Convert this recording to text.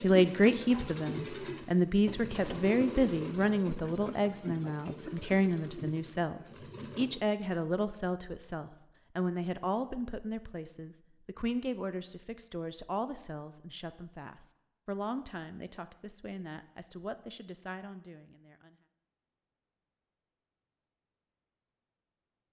She laid great heaps of them, and the bees were kept very busy running with the little eggs in their mouths and carrying them into the new cells. Each egg had a little cell to itself, and when they had all been put in their places, the queen gave orders to fix doors to all the cells and shut them fast. For a long time they talked this way and that as to what they should decide on doing in their unhappy